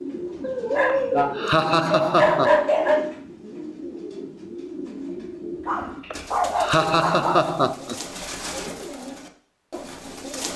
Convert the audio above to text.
(no speech)